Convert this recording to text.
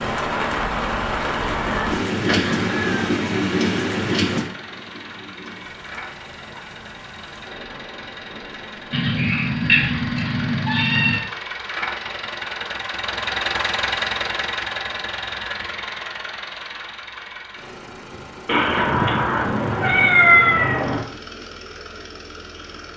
(no speech)